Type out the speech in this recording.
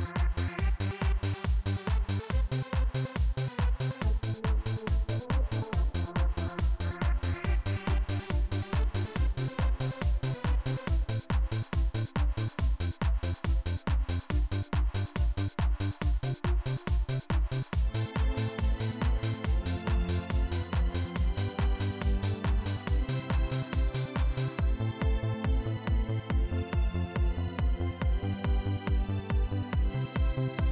(no speech)